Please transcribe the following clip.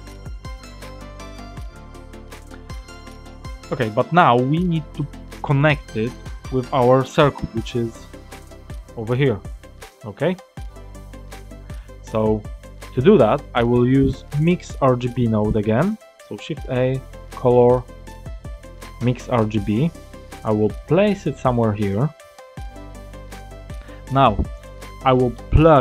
Okay, but now we need to connect it with our circle, which is over here. Okay, so to do that I will use mix RGB node again. So Shift A, color, mix RGB. I will place it somewhere here. Now I will plug